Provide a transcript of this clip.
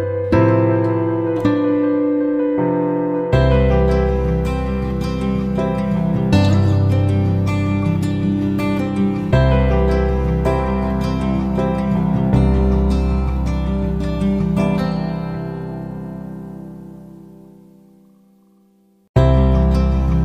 (no speech)